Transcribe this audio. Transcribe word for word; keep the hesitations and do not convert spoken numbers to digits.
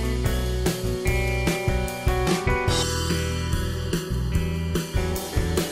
(no speech)